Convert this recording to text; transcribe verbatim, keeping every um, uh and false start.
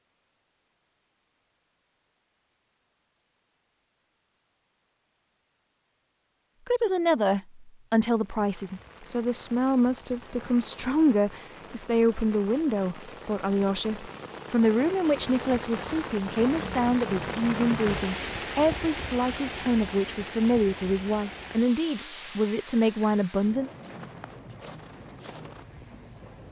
Gooder than ever, until the price is... So the smell must have become stronger if they opened the window, thought Alyosha. From the room in which Nicholas was sleeping came the sound of his even breathing, every slightest tone of which was familiar to his wife. And indeed, was it to make wine abundant?